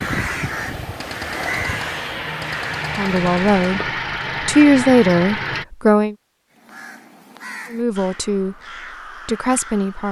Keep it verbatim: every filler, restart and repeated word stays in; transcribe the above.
Camberwell Road. Two years later, growing removal to De Crespigny Park.